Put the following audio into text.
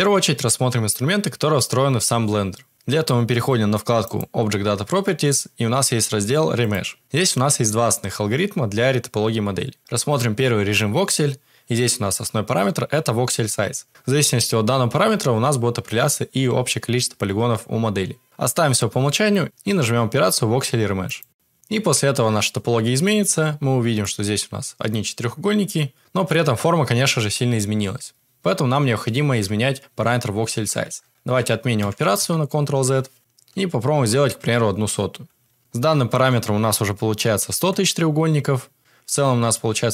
В первую очередь рассмотрим инструменты, которые встроены в сам Blender. Для этого мы переходим на вкладку Object Data Properties, и у нас есть раздел Remesh. Здесь у нас есть два основных алгоритма для ретопологии моделей. Рассмотрим первый режим Voxel, и здесь у нас основной параметр это Voxel Size. В зависимости от данного параметра у нас будет определяться и общее количество полигонов у модели. Оставим все по умолчанию и нажмем операцию Voxel Remesh. И после этого наша топология изменится, мы увидим, что здесь у нас одни четырехугольники, но при этом форма, конечно же, сильно изменилась. Поэтому нам необходимо изменять параметр Voxel Size. Давайте отменим операцию на Ctrl-Z и попробуем сделать, к примеру, 1/100. С данным параметром у нас уже получается 100 000 треугольников. В целом у нас получается